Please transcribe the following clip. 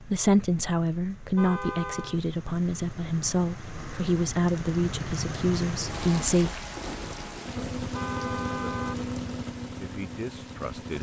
The sentence, however, could not be executed upon Mazeppa himself, for he was out of the reach of his accusers, being safe. If he distrusted